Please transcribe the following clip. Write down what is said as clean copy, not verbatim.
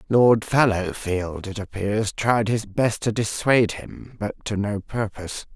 Lord Fallowfield, it appears, tried his best to dissuade him, but to no purpose.